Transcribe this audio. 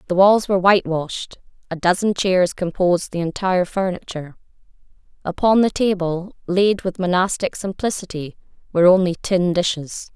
The walls were whitewashed. A dozen chairs composed the entire furniture. Upon the table, laid with monastic simplicity, were only tin dishes.